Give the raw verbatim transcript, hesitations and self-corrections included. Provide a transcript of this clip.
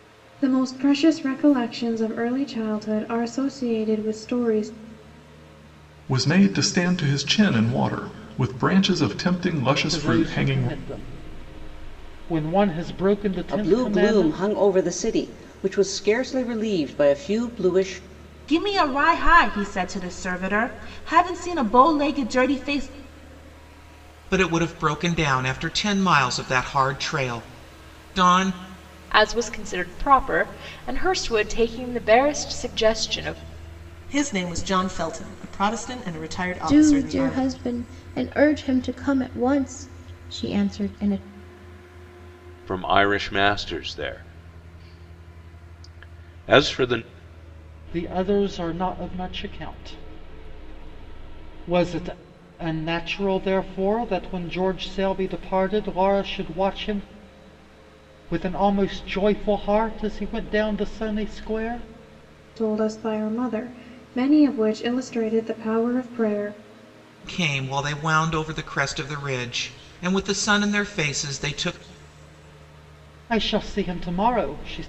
The most precious recollections of early childhood are associated with stories. Was made to stand to his chin in water, with branches of tempting luscious fruit hanging. When one has broken the tenth commandment, a blue gloom hung over the city, which was scarcely relieved by a few bluish. Give me a rye hide, he said to the servitor. Haven't seen a bow-legged, dirty-faced. But it would have broken down after ten miles of that hard trail. Dawn, as was considered proper, and Hurstwood taking the barest suggestion of. His name was John Felton, a Protestant and a retired officer in the army. Do, dear husband, and urge him to come at once, she answered in a. From Irish masters there. As for the. The others are not of much account. Was it unnatural, therefore, that when George Selby departed, Laura should watch him with an almost joyful heart as he went down the sunny square? Told us by our mother, many of which illustrated the power of prayer. Came while they wound over the crest of the ridge, and with the sun in their faces they took. I shall see him tomorrow, she